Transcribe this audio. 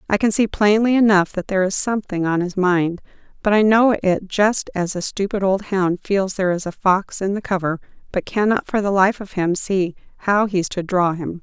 I can see plainly enough that there is something on his mind, but I know it just as a stupid old hound feels there is a fox in the cover, but cannot for the life of him see how he's to draw him.